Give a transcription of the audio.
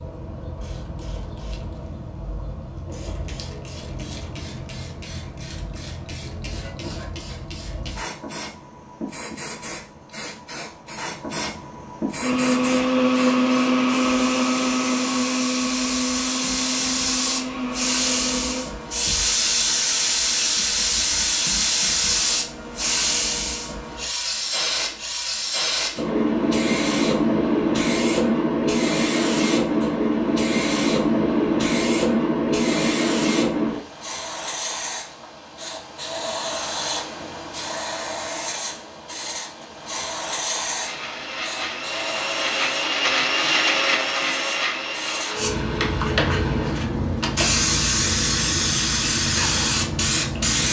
(no speech)